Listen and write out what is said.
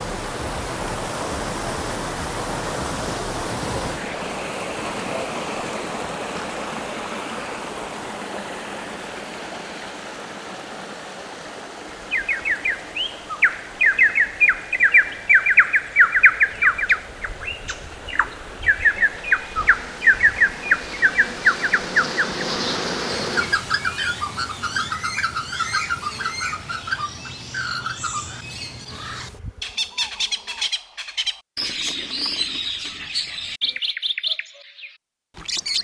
(no speech)